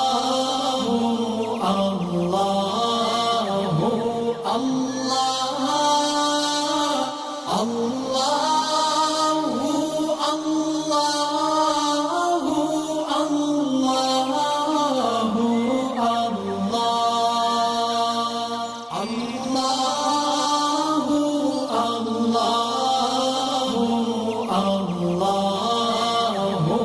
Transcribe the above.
(no speech)